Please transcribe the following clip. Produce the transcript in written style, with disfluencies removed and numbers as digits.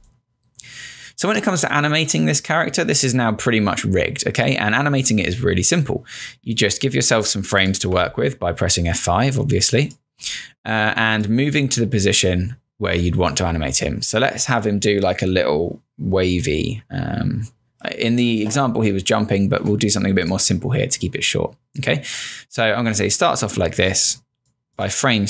So when it comes to animating this character, this is now pretty much rigged, okay? And animating it is really simple. You just give yourself some frames to work with by pressing F5, obviously, and moving to the position where you'd want to animate him. So let's have him do like a little wavy. In the example, he was jumping, but we'll do something a bit more simple here to keep it short, okay? So I'm going to say he starts off like this. By frame